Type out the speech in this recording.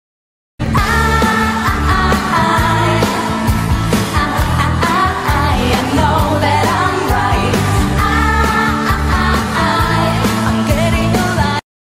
(no speech)